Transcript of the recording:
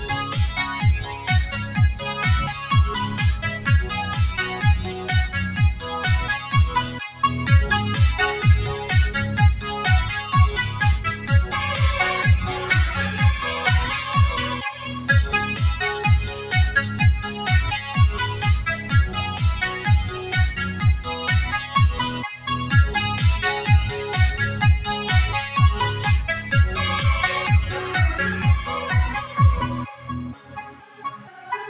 (no speech)